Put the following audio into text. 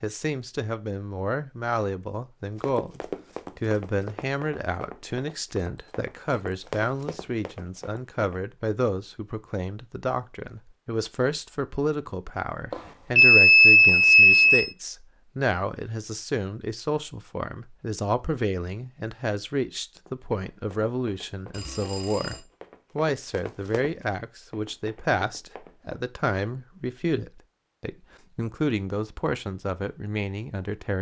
It seems to have been more malleable than gold, to have been hammered out to an extent that covers boundless regions uncovered by those who proclaimed the doctrine. It was first for political power and directed against new states. Now it has assumed a social form. It is all-prevailing and has reached the point of revolution and civil war. Why, sir, the very acts which they passed at the time refute it, including those portions of it remaining under